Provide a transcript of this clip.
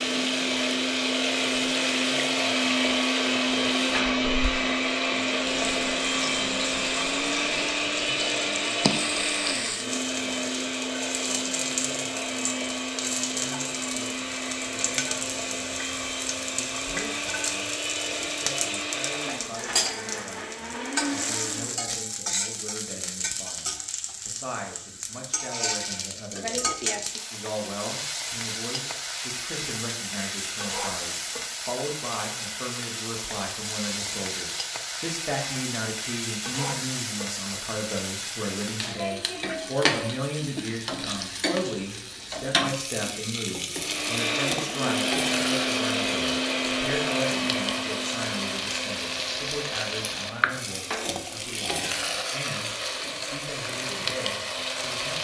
It's much shallower than the other. This is all well in the voice. This Christian recognizes size, followed by affirmative reply from one of the soldiers. This fact need not achieve any uneasiness on the part of those who are living today or for millions of years to come. Slowly, step by step, they move. When the tempest rises, here's the lesson to get silently with the schedule. Simply average modern wolf of the world. And see that here today.